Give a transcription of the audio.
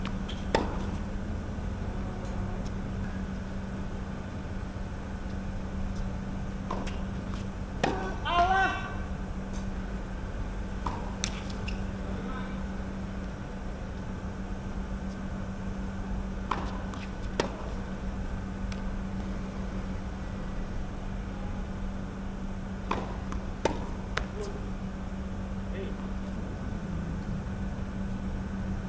(no speech)